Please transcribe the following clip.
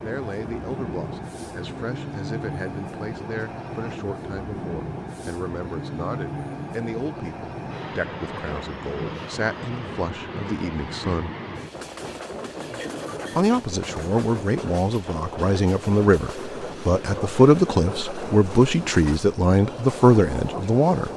There lay the elder blossom, as fresh as if it had been placed there but a short time before, and Remembrance nodded, and the old people, decked with crowns of gold, sat in the flush of the evening sun. On the opposite shore were great walls of rock rising up from the river, but at the foot of the cliffs were bushy trees that lined the further edge of the water.